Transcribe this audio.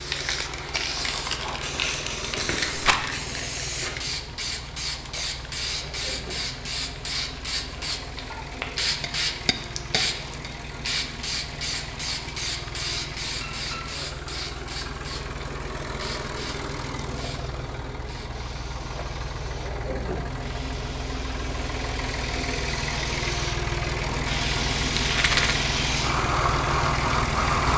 (no speech)